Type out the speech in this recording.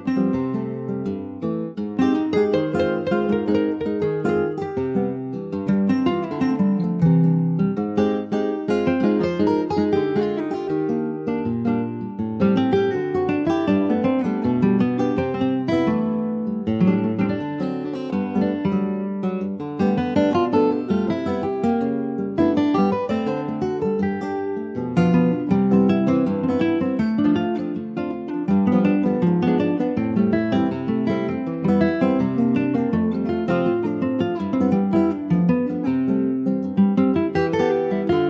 (no speech)